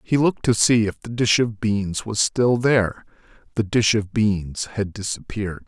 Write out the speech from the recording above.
He looked to see if the dish of beans was still there. The dish of beans had disappeared.